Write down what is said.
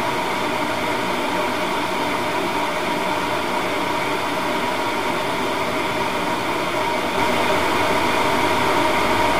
(no speech)